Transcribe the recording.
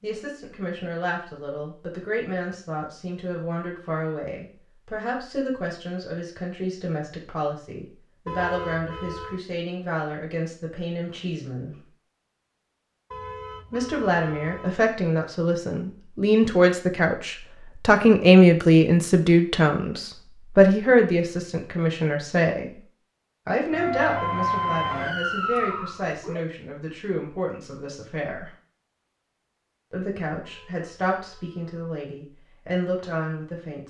The assistant commissioner laughed a little, but the great man's thoughts seemed to have wandered far away, perhaps to the questions of his country's domestic policy, the battleground of his crusading valor against the Paynim Cheeseman. Mr. Vladimir, affecting not to listen, leaned towards the couch, talking amiably in subdued tones, but he heard the assistant commissioner say, "I've no doubt that Mr. Vladimir has a very precise notion of the true importance of this affair." The couch had stopped speaking to the lady, and looked on with a faint